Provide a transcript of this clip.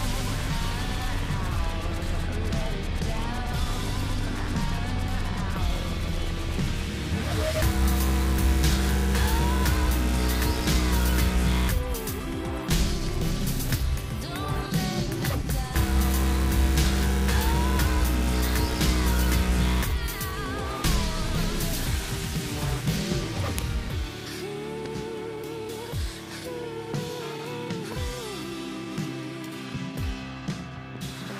(no speech)